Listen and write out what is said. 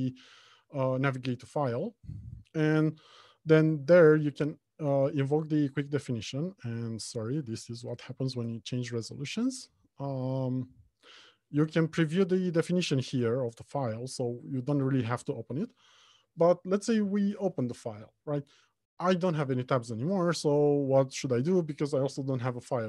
navigate a file. And then there you can invoke the quick definition. And sorry, this is what happens when you change resolutions. You can preview the definition here of the file, so you don't really have to open it. But let's say we open the file, right? I don't have any tabs anymore, so what should I do? Because I also don't have a file